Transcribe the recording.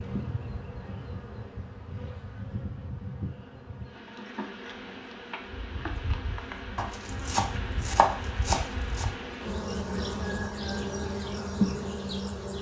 (no speech)